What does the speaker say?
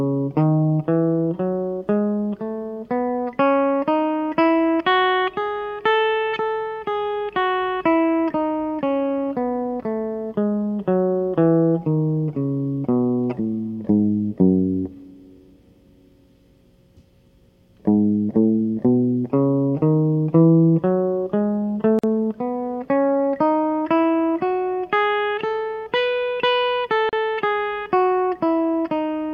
(no speech)